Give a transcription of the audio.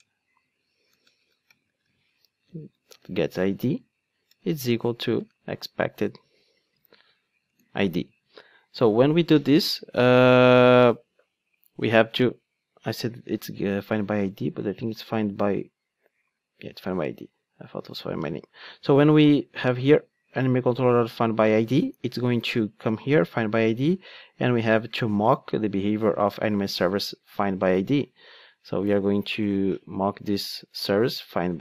Get ID is equal to expected ID. So when we do this, we have to, I said it's find by ID, but I think it's find by, yeah, it's find by ID. I thought it was find by name. So when we have here enemy controller find by ID, it's going to come here, find by ID, and we have to mock the behavior of enemy service find by ID. So we are going to mock this service find